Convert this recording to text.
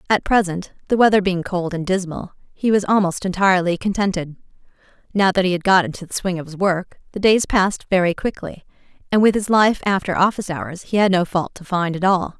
At present, the weather being cold and dismal, he was almost entirely contented. Now that he had got into the swing of his work, the days passed very quickly, and with his life after office hours he had no fault to find at all.